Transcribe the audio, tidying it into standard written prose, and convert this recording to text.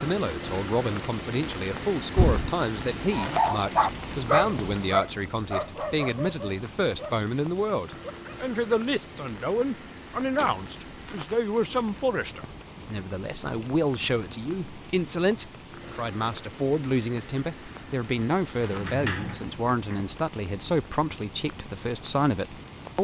Camillo told Robin confidentially a full score of times that he, Mark, was bound to win the archery contest, being admittedly the first bowman in the world. Enter the lists, unknown, unannounced, as though you were some forester. Nevertheless, I will show it to you. Insolent! Cried Master Ford, losing his temper. There had been no further rebellion since Warrington and Stuteley had so promptly checked the first sign of it.